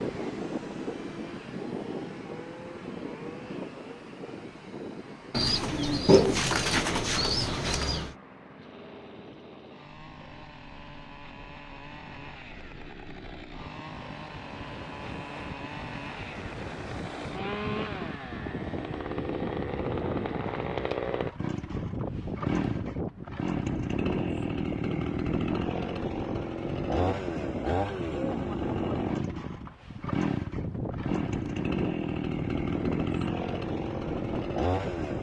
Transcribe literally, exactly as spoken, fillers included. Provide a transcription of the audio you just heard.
(no speech)